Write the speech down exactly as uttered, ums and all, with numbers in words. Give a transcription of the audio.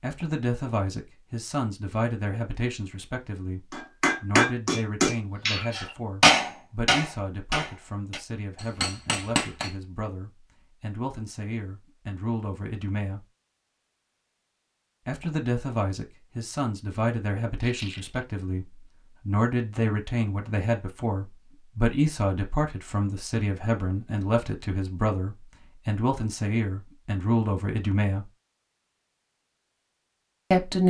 After the death of Isaac, his sons divided their habitations respectively, nor did they retain what they had before. But Esau departed from the city of Hebron and left it to his brother, and dwelt in Seir, and ruled over Idumea. After the death of Isaac, his sons divided their habitations respectively, nor did they retain what they had before. But Esau departed from the city of Hebron and left it to his brother, and dwelt in Seir, and ruled over Idumea. Chapter